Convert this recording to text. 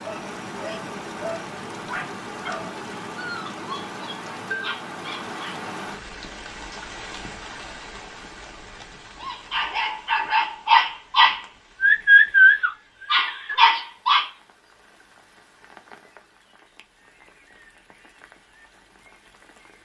(no speech)